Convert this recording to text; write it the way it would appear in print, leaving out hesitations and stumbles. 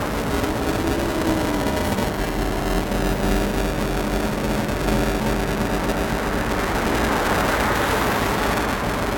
(no speech)